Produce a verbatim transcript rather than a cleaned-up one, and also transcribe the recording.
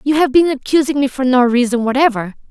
You have been accusing me for no reason whatever.